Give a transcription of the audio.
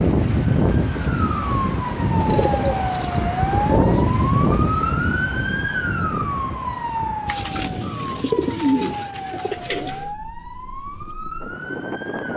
(no speech)